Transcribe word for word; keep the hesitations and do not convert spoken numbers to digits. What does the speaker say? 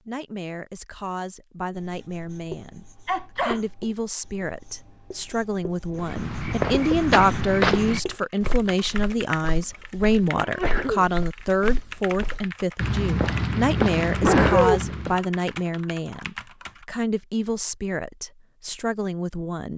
Nightmare is caused by the nightmare man, a kind of evil spirit struggling with one. An Indian doctor used for inflammation of the eyes rainwater, caught on the third, fourth, and fifth of June. Nightmare is caused by the nightmare man, a kind of evil spirit struggling with one.